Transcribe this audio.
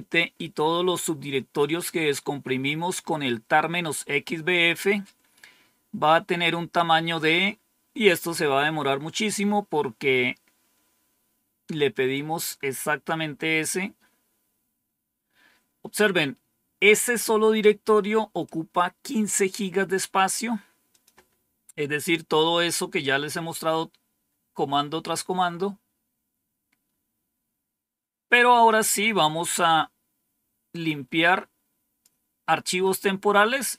y todos los subdirectorios que descomprimimos con el tar-xbf va a tener un tamaño de, y esto se va a demorar muchísimo porque le pedimos exactamente ese. Observen, ese solo directorio ocupa 15 GB de espacio, es decir, todo eso que ya les he mostrado comando tras comando. Pero ahora sí vamos a limpiar archivos temporales